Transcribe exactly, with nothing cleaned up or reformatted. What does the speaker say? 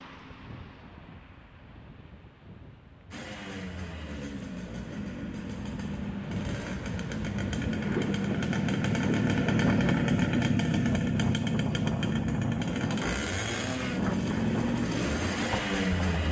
(no speech)